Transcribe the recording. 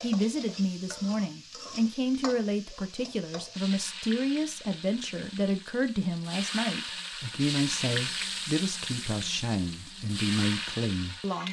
He visited me this morning and came to relate the particulars of a mysterious adventure that occurred to him last night. Again I say, let us keep our shame and be made clean.